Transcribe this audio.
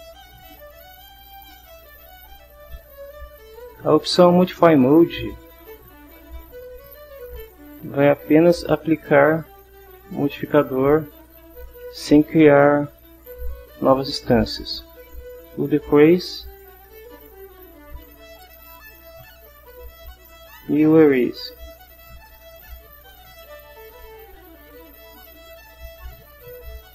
A opção Modify Mode vai apenas aplicar o modificador sem criar novas instâncias. O Decrease e o Erase.